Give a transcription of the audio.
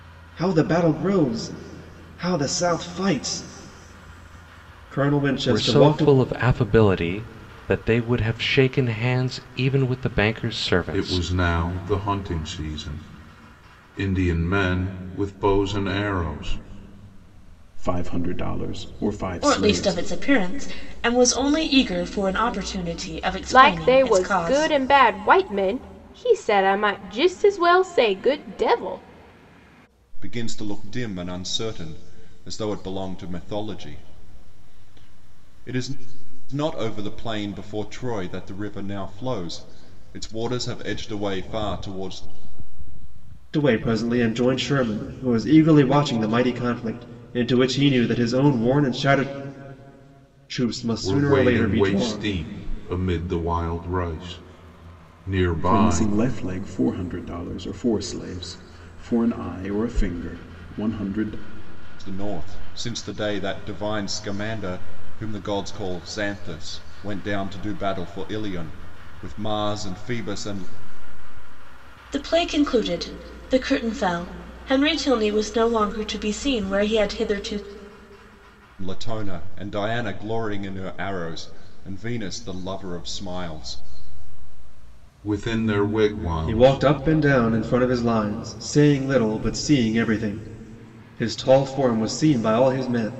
How the battle grows! How the South fights! Colonel Winchester were so full of affability that they would have shaken hands even with the banker's servants. It was now the hunting season. Indian men with bows and arrows. $500 or 5 or at least of its appearance, and was only eager for an opportunity of explaining its cause. Like they was good and bad white men, he said I might just as well say good devil. Begins to look dim and uncertain, as though it belonged to mythology. It is not over the plain before Troy that the river now flows. Its waters have edged away far towards presently and joined Sherman, who was eagerly watching the mighty conflict, into which he knew that his own worn and shattered troops must sooner or later be drawn. Waist deep amid the wild rice. Nearby, missing left leg $400 or 4 slaves. For an eye or a finger, $100. The north, since the day that divine Scamander, whom the gods call Xanthus, went down to do battle for Ilion, with Mars and Phoebus and... The play concluded. The curtain fell. Henry Tilney was no longer to be seen where he had hitherto... Latona, and Diana glorying in her arrows, and Venus the lover of smiles. Within their wigwams, he walked up and down in front of his lines, saying little but seeing everything. His tall form was seen by all his men.